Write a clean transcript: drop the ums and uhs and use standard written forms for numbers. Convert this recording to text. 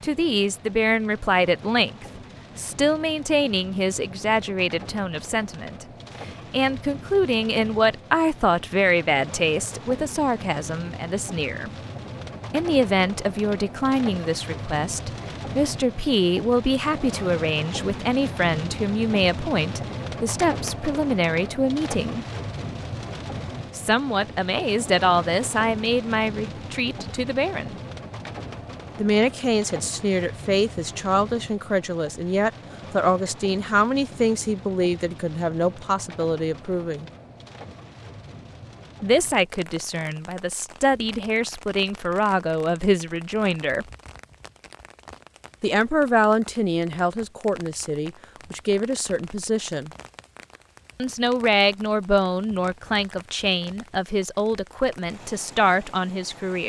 To these, the Baron replied at length, still maintaining his exaggerated tone of sentiment, and concluding in what I thought very bad taste with a sarcasm and a sneer. In the event of your declining this request, Mr. P will be happy to arrange with any friend whom you may appoint the steps preliminary to a meeting. Somewhat amazed at all this, I made my retreat to the Baron. The Manichaeans had sneered at Faith as childish and credulous, and yet, thought Augustine, how many things he believed that he could have no possibility of proving. This I could discern by the studied hair-splitting farrago of his rejoinder. The Emperor Valentinian held his court in the city, which gave it a certain position. No rag nor bone nor clank of chain of his old equipment to start on his career.